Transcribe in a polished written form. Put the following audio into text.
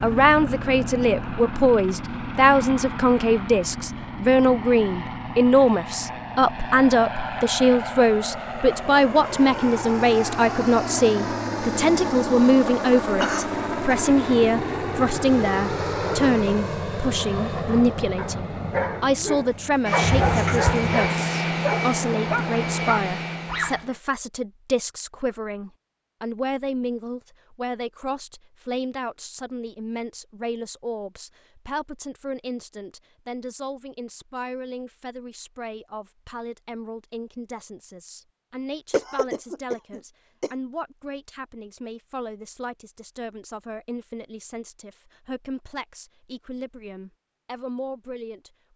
Around the crater lip were poised thousands of concave discs, vernal green, enormous. Up and up the shields rose, but by what mechanism raised I could not see. The tentacles were moving over it, pressing here, thrusting there, turning, pushing, manipulating. I saw the tremor shake their bristling hoofs, oscillate the great spire, set the faceted discs quivering. And where they mingled, where they crossed, flamed out suddenly immense rayless orbs, palpitant for an instant, then dissolving in spiraling, feathery spray of pallid emerald incandescences. And nature's balance is delicate, and what great happenings may follow the slightest disturbance of her infinitely sensitive, her complex equilibrium. Ever more brilliant,